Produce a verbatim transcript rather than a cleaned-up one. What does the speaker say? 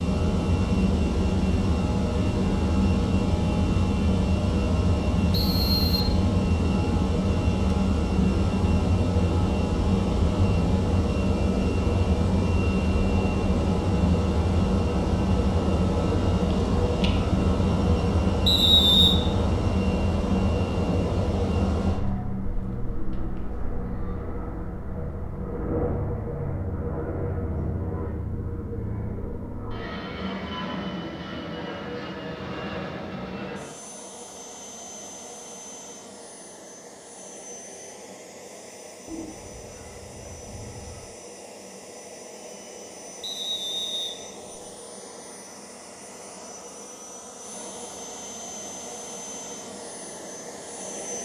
(no speech)